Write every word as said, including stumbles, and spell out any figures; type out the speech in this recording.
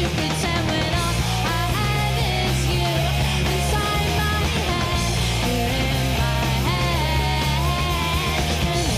(no speech)